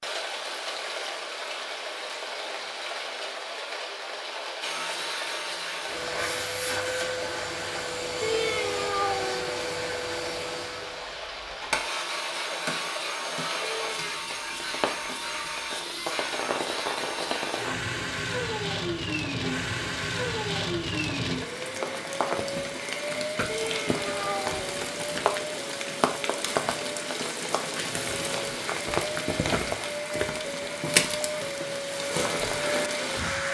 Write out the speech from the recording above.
(no speech)